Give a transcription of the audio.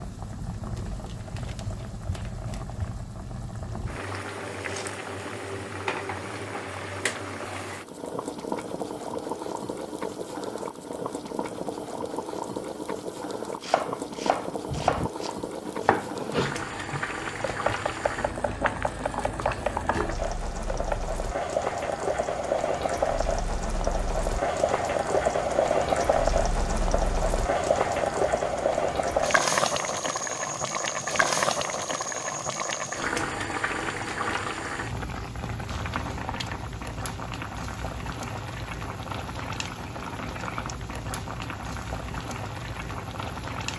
(no speech)